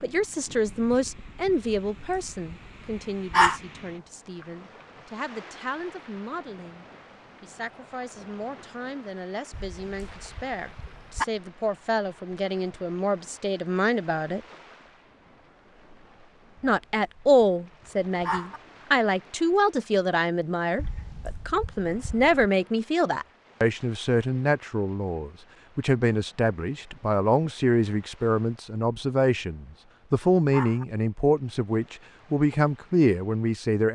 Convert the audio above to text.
But your sister is the most enviable person, continued Lucy, turning to Stephen, to have the talent of modelling. He sacrifices more time than a less busy man could spare, to save the poor fellow from getting into a morbid state of mind about it. Not at all, said Maggie. I like too well to feel that I am admired, but compliments never make me feel that. Of certain natural laws, which have been established by a long series of experiments and observations, the full meaning and importance of which will become clear when we see their